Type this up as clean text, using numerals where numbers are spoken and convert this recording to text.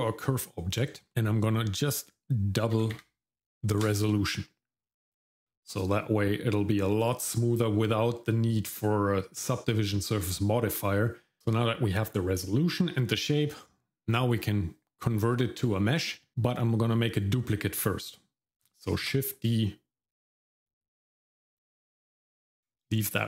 or curve object, and I'm gonna just double the resolution. So that way it'll be a lot smoother without the need for a subdivision surface modifier. So now that we have the resolution and the shape, now we can convert it to a mesh, but I'm gonna make a duplicate first. So Shift D, leave that